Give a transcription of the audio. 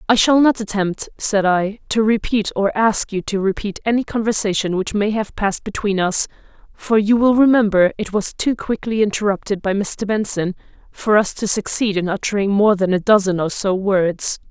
"I shall not attempt," said I, "to repeat or ask you to repeat any conversation which may have passed between us, for you will remember it was too quickly interrupted by Mr. Benson for us to succeed in uttering more than a dozen or so words."